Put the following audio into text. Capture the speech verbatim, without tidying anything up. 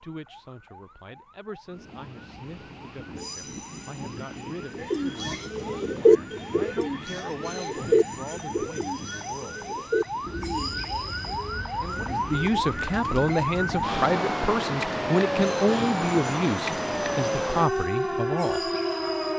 To which Sancho replied, "Ever since I have sniffed the governorship I have got rid of it too much to call squire, and I don't care a wild goose brawled and winged in the world." And what is the use of capital in the hands of private persons when it can only be of use as the property of all?